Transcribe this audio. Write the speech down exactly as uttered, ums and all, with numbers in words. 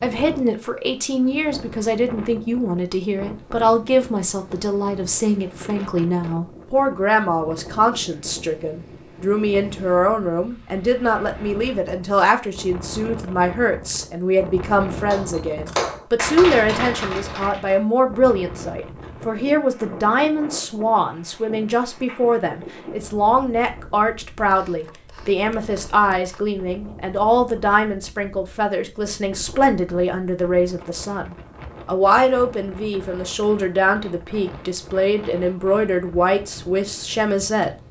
I've hidden it for eighteen years because I didn't think you wanted to hear it, but I'll give myself the delight of saying it frankly now. Poor Grandma was conscience-stricken, drew me into her own room, and did not let me leave it until after she had soothed my hurts and we had become friends again. But soon their attention was caught by a more brilliant sight, for here was the diamond swan swimming just before them, its long neck arched proudly, the amethyst eyes gleaming, and all the diamond-sprinkled feathers glistening splendidly under the rays of the sun. A wide-open V from the shoulder down to the peak displayed an embroidered white Swiss chemisette,